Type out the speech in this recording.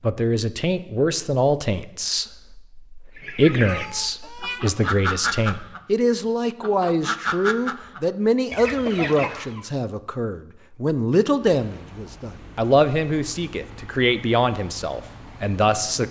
But there is a taint worse than all taints. Ignorance is the greatest taint. It is likewise true that many other eruptions have occurred when little damage was done. I love him who seeketh to create beyond himself, and thus